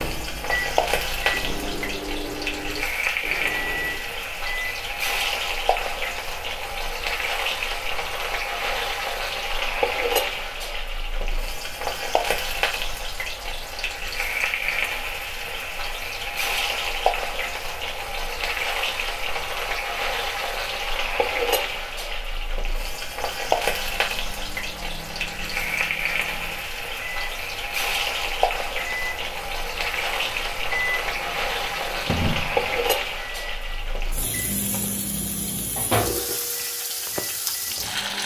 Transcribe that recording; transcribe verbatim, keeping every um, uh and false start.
(no speech)